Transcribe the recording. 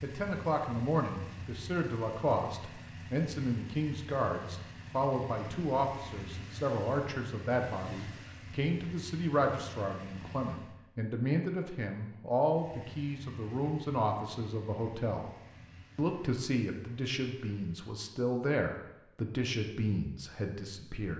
At 10 o'clock in the morning, the Sieur de Lacoste, ensign in the King's Guards, followed by 2 officers and several archers of that body, came to the city registrar named Clement, and demanded of him all the keys of the rooms and offices of the hotel. He looked to see if the dish of beans was still there. The dish of beans had disappeared.